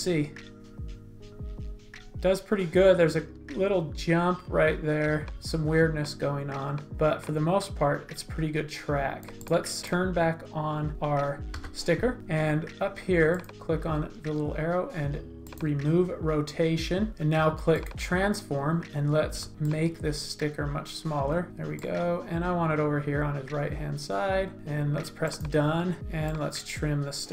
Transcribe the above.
see. Does pretty good. There's a little jump right there, some weirdness going on, but for the most part, it's pretty good track. Let's turn back on our sticker, and up here, click on the little arrow and remove rotation, and now click transform, and let's make this sticker much smaller. There we go, and I want it over here on his right hand side, and let's press done, and let's trim the sticker.